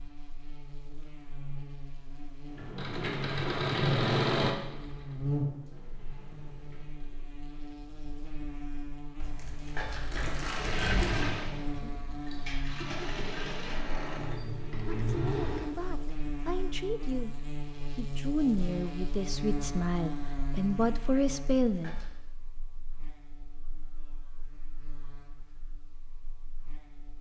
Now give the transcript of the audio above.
You. He drew near with a sweet smile and bowed for his paleness.